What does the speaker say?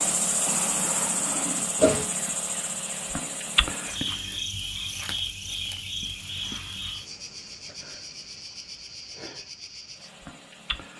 (no speech)